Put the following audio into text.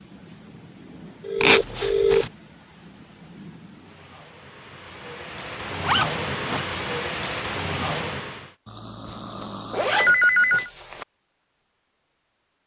(no speech)